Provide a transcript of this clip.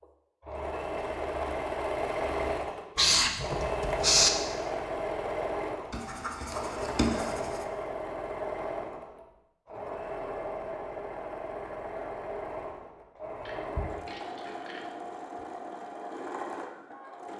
(no speech)